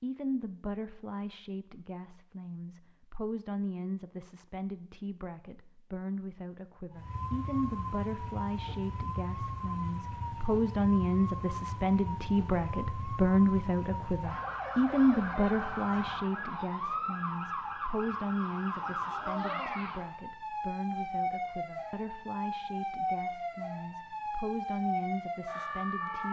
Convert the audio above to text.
Even the butterfly-shaped gas flames posed on the ends of the suspended T-bracket burned without a quiver. Even the butterfly-shaped gas flames posed on the ends of the suspended T-bracket burned without a quiver. Even the butterfly-shaped gas flames posed on the ends of the suspended T-bracket burned without a quiver. Butterfly-shaped gas flames posed on the ends of the suspended T